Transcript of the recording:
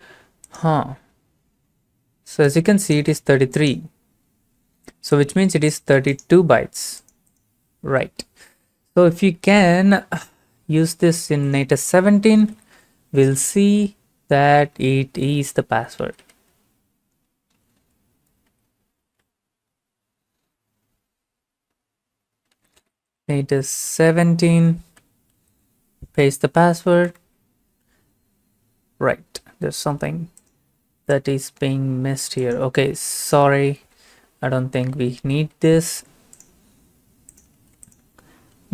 So as you can see, it is 33. So which means it is 32 bytes, right? So if you can use this in Natus 17, we'll see that it is the password. Natus 17, paste the password. Right, there's something that is being missed here. Okay, sorry, I don't think we need this.